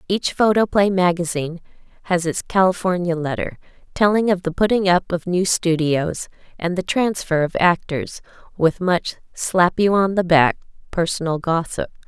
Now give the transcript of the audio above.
Each Photoplay magazine has its California letter, telling of the putting up of new studios and the transfer of actors, with much slap-you-on-the-back personal gossip.